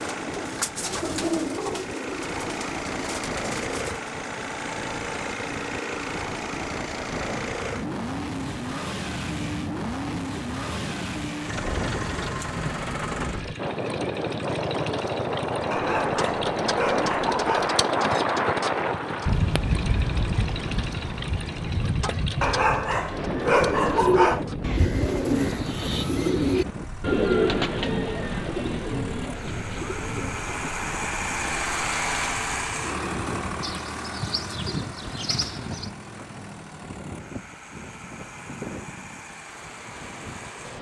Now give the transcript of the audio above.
(no speech)